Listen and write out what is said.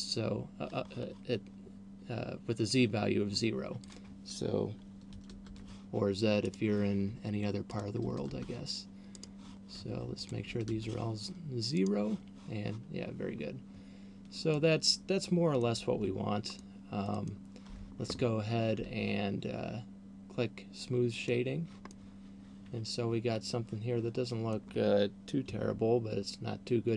So with a z value of 0. So, or z if you're in any other part of the world, I guess. So let's make sure these are all 0, and yeah, very good. So that's more or less what we want. Let's go ahead and click smooth shading. And so we got something here that doesn't look too terrible, but it's not too good